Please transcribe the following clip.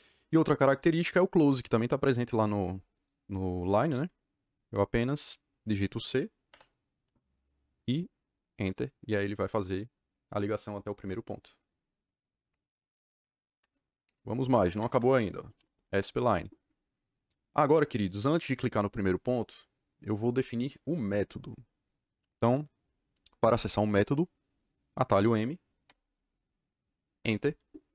E outra característica é o close, que também está presente lá no line, né? Eu apenas digito C e Enter, e aí ele vai fazer a ligação até o primeiro ponto. Vamos mais, não acabou ainda. spline. Agora, queridos, antes de clicar no primeiro ponto, eu vou definir o método. Então, para acessar um método, atalho M, Enter,